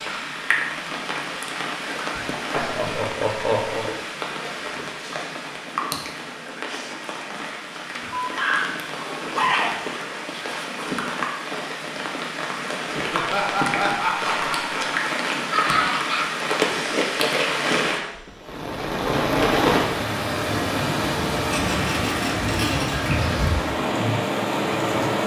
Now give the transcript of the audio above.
(no speech)